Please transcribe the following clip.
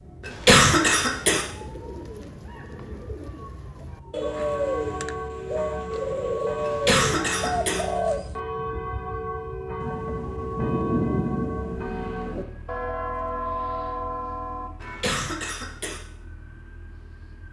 (no speech)